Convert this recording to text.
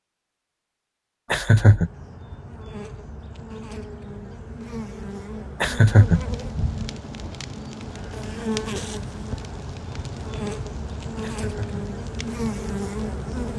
(no speech)